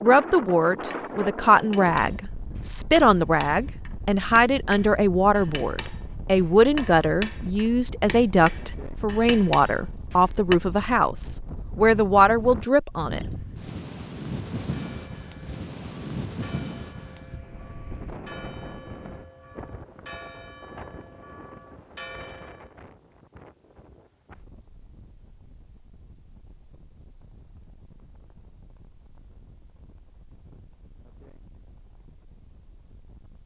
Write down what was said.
Rub the wart with a cotton rag. Spit on the rag and hide it under a water board, a wooden gutter used as a duct for rainwater off the roof of a house, where the water will drip on it.